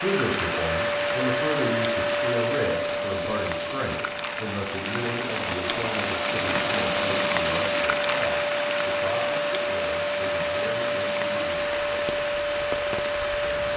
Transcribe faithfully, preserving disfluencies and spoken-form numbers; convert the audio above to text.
Needless to say, in the further use of steel ribs for imparting strength, it must yield of the equipment of fitting strength to the